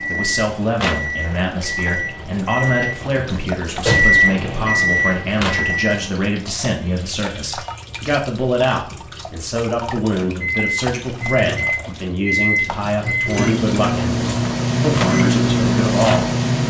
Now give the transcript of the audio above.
It was self-leveling in an atmosphere, and automatic flare computers were supposed to make it possible for an amateur to judge the rate of descent near the surface. He got the bullet out and sewed up the wound with a bit of surgical thread he'd been using to tie up a torn good luck in. Poor farmers, it was for the good of all.